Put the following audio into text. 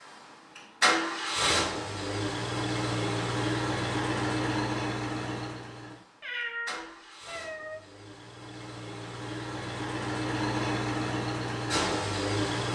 (no speech)